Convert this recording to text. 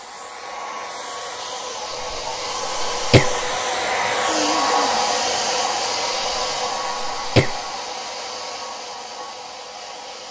(no speech)